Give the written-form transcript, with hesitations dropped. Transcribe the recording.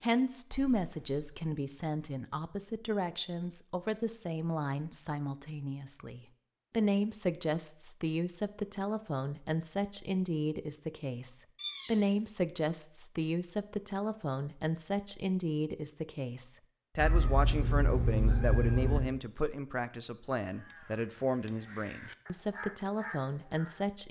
Hence, two messages can be sent in opposite directions over the same line simultaneously. The name suggests the use of the telephone, and such indeed is the case. The name suggests the use of the telephone, and such indeed is the case. Tad was watching for an opening that would enable him to put in practice a plan that had formed in his brain. Use of the telephone, and such